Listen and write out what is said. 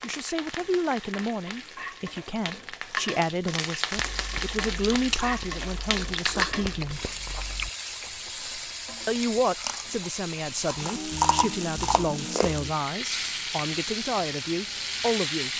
You shall say whatever you like in the morning, if you can," she added in a whisper. It was a gloomy party that went home through the soft evening. "You what?" said the Psammead suddenly, shooting out its long snail's eyes. "I'm getting tired of you, all of you.